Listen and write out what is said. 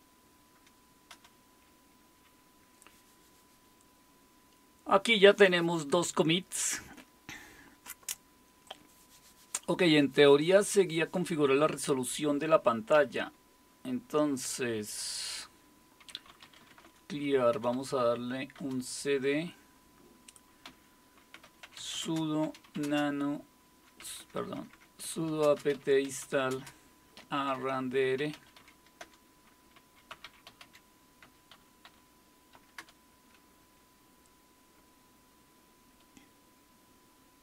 Aquí ya tenemos 2 commits. Ok, en teoría seguía configurar la resolución de la pantalla. Entonces, clear, vamos a darle un cd sudo apt install arrandr